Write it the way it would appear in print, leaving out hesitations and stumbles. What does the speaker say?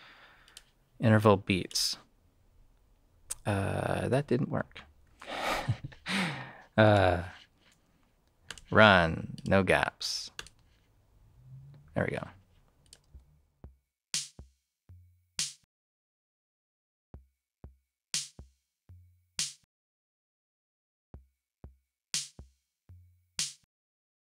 Interval beats. That didn't work. Run, no gaps. There we go.